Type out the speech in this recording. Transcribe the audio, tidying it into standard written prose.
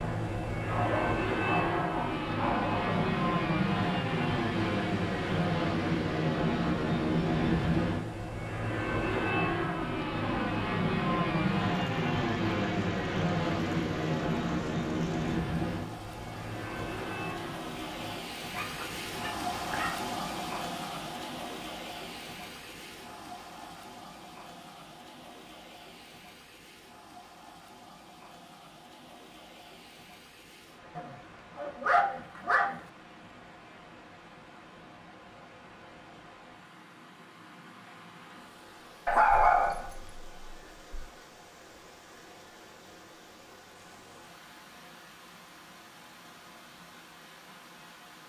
(no speech)